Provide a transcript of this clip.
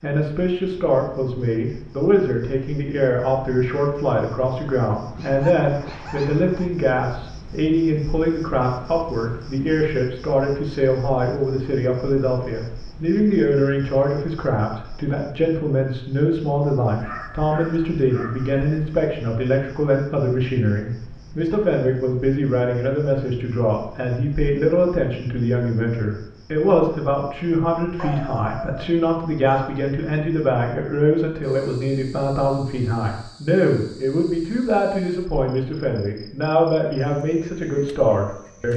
An auspicious start was made, the Wizard taking the air after a short flight across the ground, and then, with the lifting gas aiding in pulling the craft upward, the airship started to sail high over the city of Philadelphia. Leaving the owner in charge of his craft, to that gentleman's no small delight, Tom and Mr. Damon began an inspection of the electrical and other machinery. Mr. Fenwick was busy writing another message to drop, and he paid little attention to the young inventor. It was about 200 feet high, but soon after the gas began to empty the bag, it rose until it was nearly 5,000 feet high. No, it would be too bad to disappoint Mr. Fenwick, now that we have made such a good start.